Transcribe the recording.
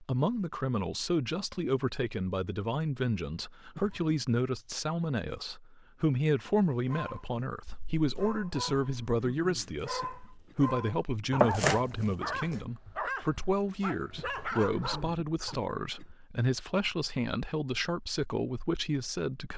Among the criminals so justly overtaken by the divine vengeance, Hercules noticed Salmoneus, whom he had formerly met upon earth. He was ordered to serve his brother Eurystheus, who by the help of Juno had robbed him of his kingdom, for 12 years, robe spotted with stars, and his fleshless hand held the sharp sickle with which he is said to